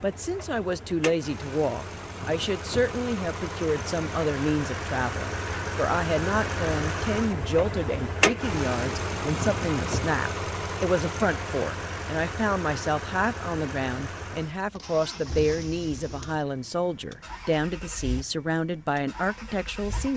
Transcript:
But since I was too lazy to walk, I should certainly have procured some other means of travel, for I had not gone 10 jolted and creaking yards when something snapped. It was a front fork, and I found myself half on the ground and half across the bare knees of a Highland soldier, down to the sea, surrounded by an architectural scene.